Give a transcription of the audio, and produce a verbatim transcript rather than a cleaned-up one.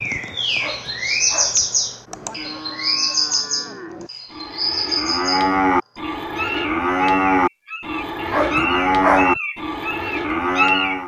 (no speech)